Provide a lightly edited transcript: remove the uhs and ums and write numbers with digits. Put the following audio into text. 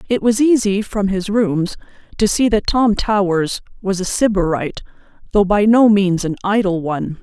It was easy, from his rooms, to see that Tom Towers was a sybarite, though by no means an idle one.